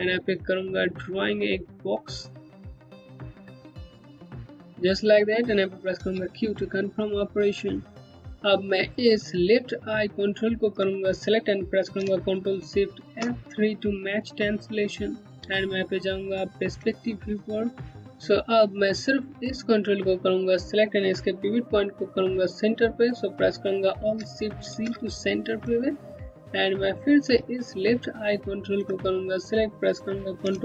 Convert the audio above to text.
मैंने यहाँ पे करूँगा ड्राइंग एक box just like that and यहाँ पे प्रेस करूँगा Q टू कंफर्म ऑपरेशन। अब मैं इस लेफ्ट आई कंट्रोल को करूँगा सेलेक्ट एंड प्रेस करूँगा Ctrl Shift F3 to match translation and मैं पे जाऊँगा पर्सपेक्टिव व्यू पर। सो अब मैं सिर्फ इस कंट्रोल को करूँगा सेलेक्ट एंड इसके पिवट पॉइंट को करूँगा सेंटर पे। सो प्रेस करूँगा Alt Shift C to centre pivot and मैं फिर से इस लेफ्ट आई कंट्रोल को करूँगा सेलेक्ट प्रेस करूँगा